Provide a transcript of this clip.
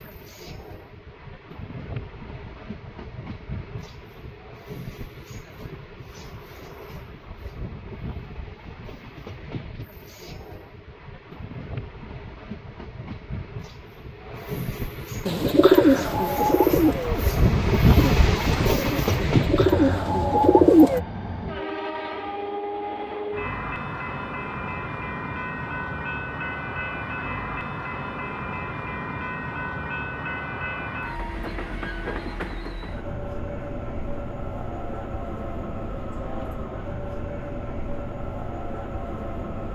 (no speech)